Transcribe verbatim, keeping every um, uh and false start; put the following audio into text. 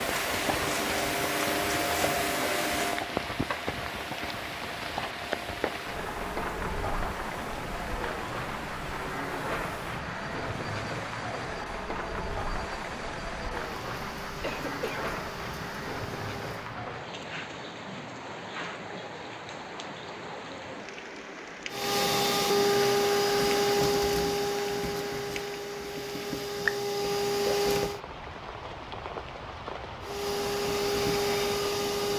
(no speech)